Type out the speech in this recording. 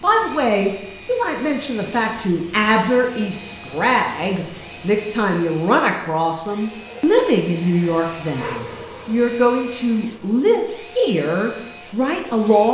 By the way, you might mention the fact to Abner E. Spragg next time you run across him. Living in New York then, you're going to live here right along